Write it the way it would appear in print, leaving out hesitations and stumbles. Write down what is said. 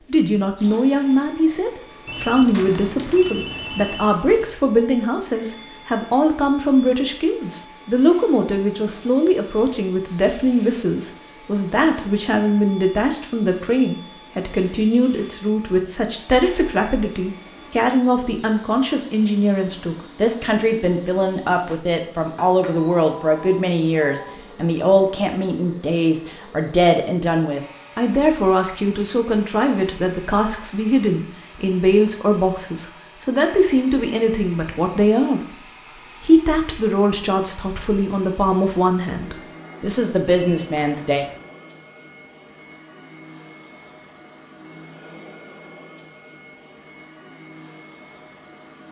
"Did you not know, young man," he said, frowning with disapproval, "that our bricks for building houses have all come from British guilds?" The locomotive, which was slowly approaching with deafening whistles, was that which, having been detached from the train, had continued its route with such terrific rapidity, carrying off the unconscious engineer and stoker. This country's been filling up with it from all over the world for a good many years, and the old camp-meeting days are dead and done with. I therefore ask you to so contrive it that the casks be hidden in bales or boxes, so that they seem to be anything but what they are." He tapped the rolled charts thoughtfully on the palm of one hand. "This is the businessman's day.